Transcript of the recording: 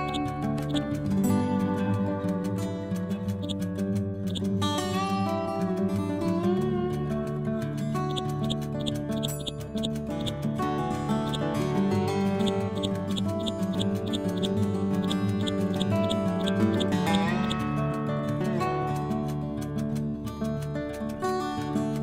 (no speech)